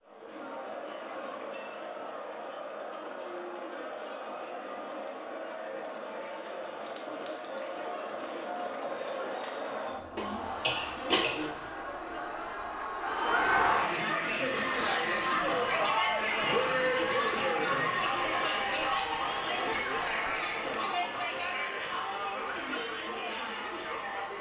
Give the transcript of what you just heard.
(no speech)